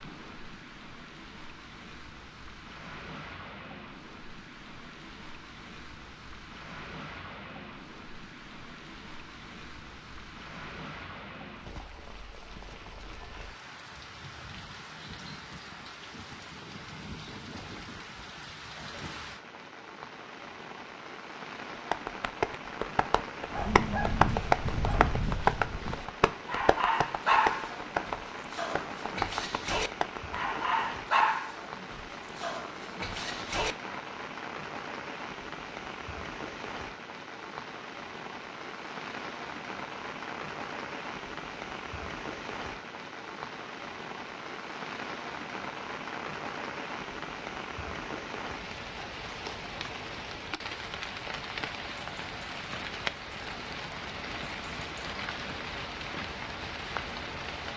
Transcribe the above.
(no speech)